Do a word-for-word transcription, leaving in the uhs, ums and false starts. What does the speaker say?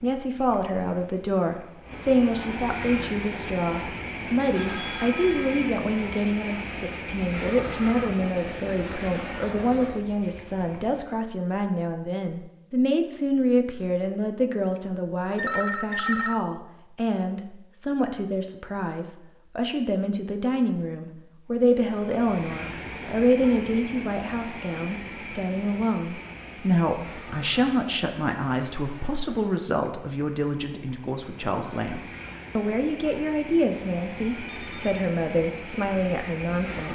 Nancy followed her out of the door, saying that she thought they chewed a straw. Letty, I do believe that when you're getting on to sixteen, the rich nobleman or the fairy prince, or the one with the youngest son, does cross your mind now and then. The maid soon reappeared and led the girls down the wide, old-fashioned hall, and, somewhat to their surprise, ushered them into the dining room, where they beheld Eleanor, arrayed in a dainty white house gown, dining alone. Now, I shall not shut my eyes to a possible result of your diligent intercourse with Charles Lamb. Where you get your ideas, Nancy, said her mother, smiling at her nonsense.